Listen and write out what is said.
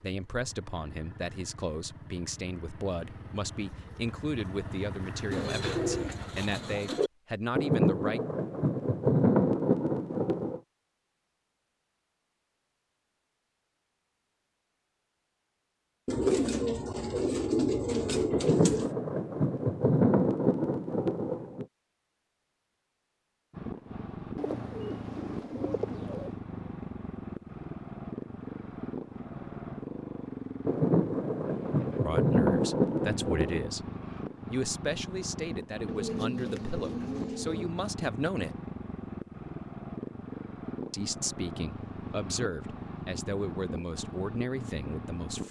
They impressed upon him that his clothes, being stained with blood, must be included with the other material evidence, and that they had not even the right nerves. That's what it is. You especially stated that it was under the pillow, so you must have known it. Ceased speaking, observed, as though it were the most ordinary thing with the most